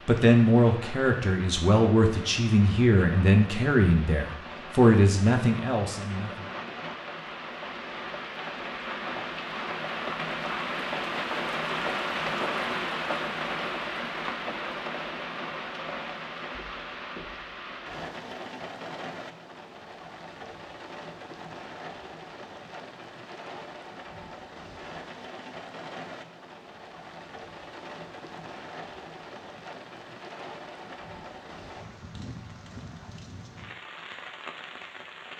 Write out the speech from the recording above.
But then moral character is well worth achieving here and then carrying there, for it is nothing else and nothing.